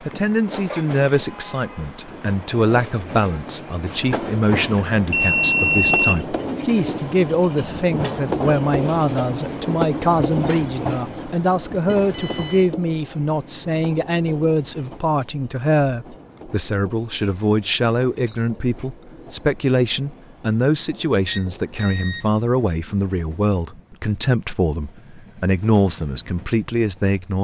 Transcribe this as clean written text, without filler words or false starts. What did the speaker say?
A tendency to nervous excitement and to a lack of balance are the chief emotional handicaps of this type. Please to give all the things that were my mother's to my cousin Brigida and ask her to forgive me for not saying any words of parting to her. The cerebral should avoid shallow, ignorant people, speculation, and those situations that carry him farther away from the real world, contempt for them, and ignores them as completely as they ignore